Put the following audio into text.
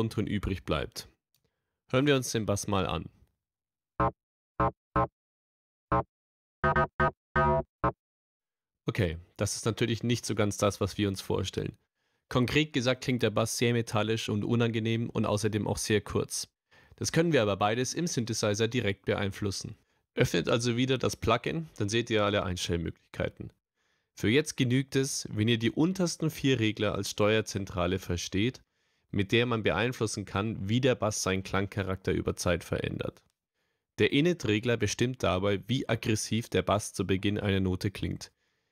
Ton übrig bleibt. Hören wir uns den Bass mal an. Okay, das ist natürlich nicht so ganz das, was wir uns vorstellen. Konkret gesagt klingt der Bass sehr metallisch und unangenehm und außerdem auch sehr kurz. Das können wir aber beides im Synthesizer direkt beeinflussen. Öffnet also wieder das Plugin, dann seht ihr alle Einstellmöglichkeiten. Für jetzt genügt es, wenn ihr die untersten 4 Regler als Steuerzentrale versteht, mit der man beeinflussen kann, wie der Bass seinen Klangcharakter über Zeit verändert. Der Init-Regler bestimmt dabei, wie aggressiv der Bass zu Beginn einer Note klingt.